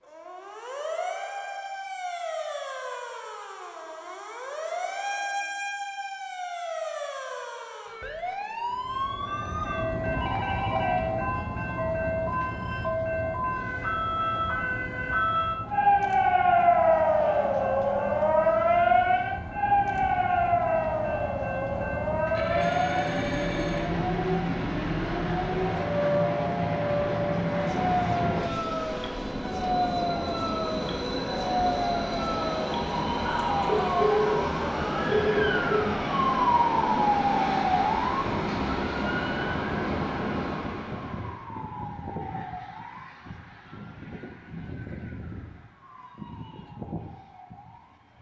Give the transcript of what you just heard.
(no speech)